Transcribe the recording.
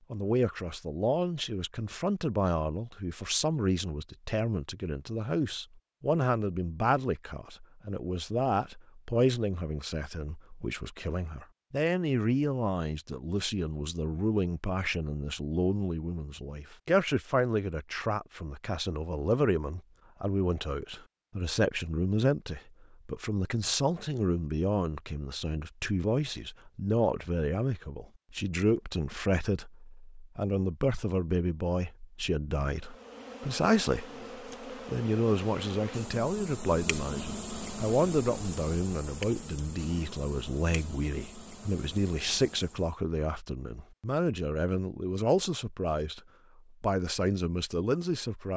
On the way across the lawn, she was confronted by Arnold, who for some reason was determined to get into the house. One hand had been badly cut, and it was that, poisoning having set in, which was killing her. Then he realised that Lucien was the ruling passion in this lonely woman's life. Gertrude finally got a trap from the Casanova liveryman, and we went out. The reception room was empty, but from the consulting room beyond came the sound of 2 voices, not very amicable. She drooped and fretted, and on the birth of her baby boy, she had died. Precisely. Then you know as much as I can tell you, replied the manager. I wandered up and down and about Dundee till I was leg-weary, and it was nearly 6 o'clock in the afternoon. The manager evidently was also surprised, by the signs of Mr. Lindsay's surprise.